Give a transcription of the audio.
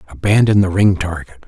Abandon the ring target.